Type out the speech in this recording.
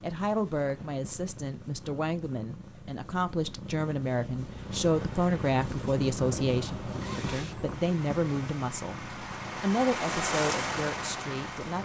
At Heidelberg my assistant, Mr. Wangelmann, an accomplished German American, showed the phonograph before the association, but they never moved a muscle. Another episode of Dirt Street did not